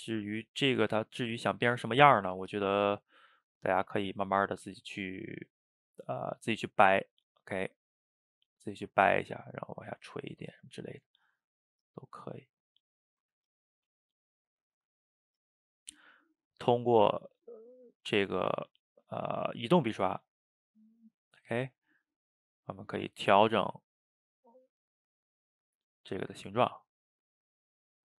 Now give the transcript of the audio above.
至于这个至于想变成什么样儿呢，我觉得大家可以慢慢的自己去掰，OK，自己去掰一下，然后往下垂一点什么之类的都可以。通过这个移动笔刷 ，OK， 我们可以调整这个的形状。